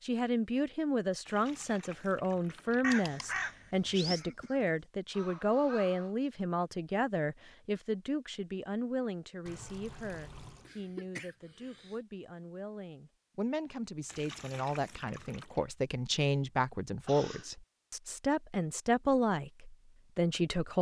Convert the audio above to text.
She had imbued him with a strong sense of her own firmness, and she had declared that she would go away and leave him altogether if the Duke should be unwilling to receive her. He knew that the Duke would be unwilling. When men come to be statesmen and all that kind of thing, of course, they can change backwards and forwards. Step and step alike. Then she took hold